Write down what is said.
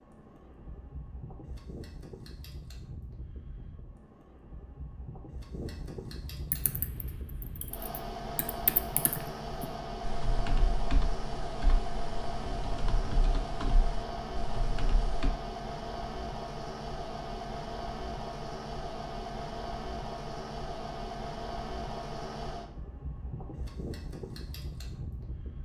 (no speech)